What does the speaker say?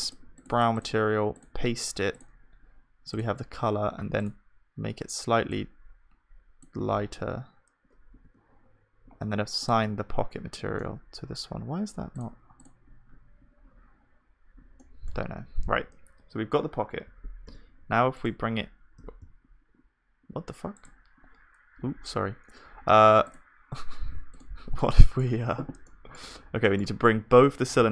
brown material, paste it so we have the color, and then make it slightly lighter, and then assign the pocket material to this one. Why is that not? Don't know. Right, so we've got the pocket. Now if we bring it, what the fuck? Ooh, sorry. What if we okay, we need to bring both the cylinders